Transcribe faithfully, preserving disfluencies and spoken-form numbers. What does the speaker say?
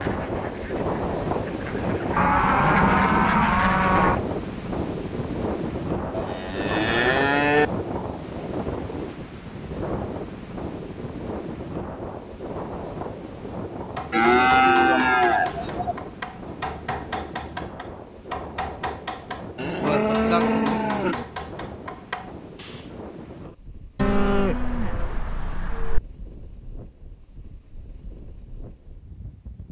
(no speech)